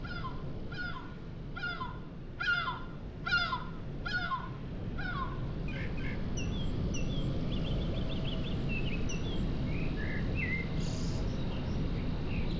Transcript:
(no speech)